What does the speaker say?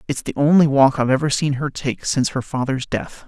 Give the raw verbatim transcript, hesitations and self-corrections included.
It's the only walk I've ever seen her take since her father's death.